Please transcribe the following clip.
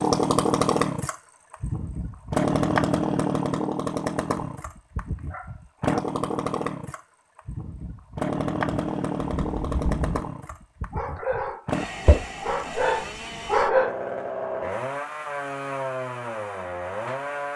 (no speech)